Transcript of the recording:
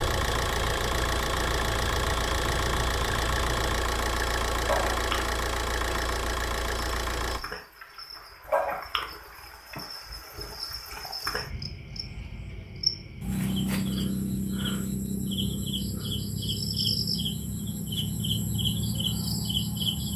(no speech)